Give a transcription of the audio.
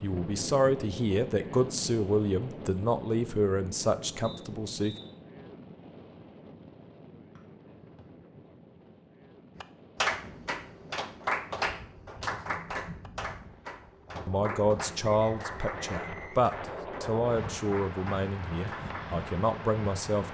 You will be sorry to hear that good Sir William did not leave her in such comfortable circumstances. My God's child's picture, but till I am sure of remaining here, I cannot bring myself